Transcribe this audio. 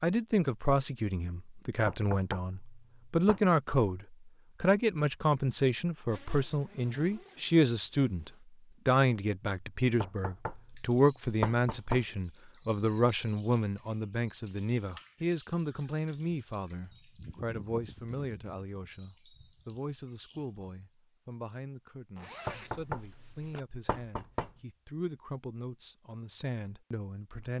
I did think of prosecuting him, the captain went on. But look in our code. Could I get much compensation for a personal injury? She is a student, dying to get back to Petersburg, to work for the emancipation of the Russian woman on the banks of the Neva. He has come to complain of me, father, cried a voice familiar to Alyosha, the voice of the schoolboy, from behind the curtain. Suddenly, flinging up his hand, he threw the crumpled notes on the sand and pretended